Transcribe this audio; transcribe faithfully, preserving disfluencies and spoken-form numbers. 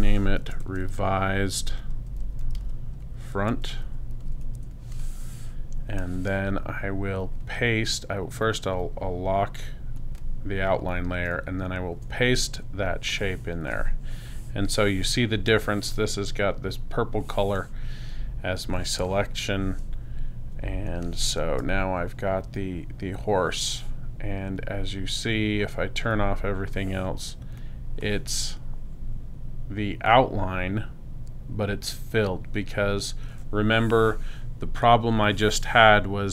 name it revised front, and then I will paste. I will, first I'll, I'll lock the outline layer, and then I will paste that shape in there. And so you see the difference. This has got this purple color as my selection, and so now I've got the the horse. And as you see, if I turn off everything else, it's the outline, but it's filled, because remember the problem I just had was